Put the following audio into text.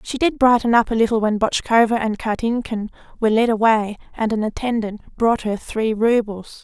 She did brighten up a little when Botchkova and Kartinkin were led away and an attendant brought her 3 rubles.